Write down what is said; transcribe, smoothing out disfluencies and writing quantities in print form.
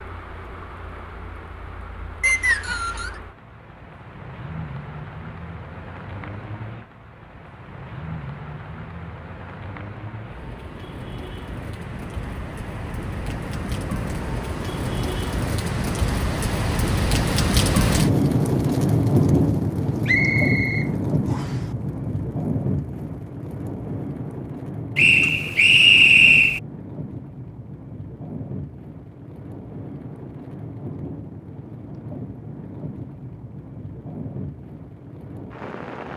(no speech)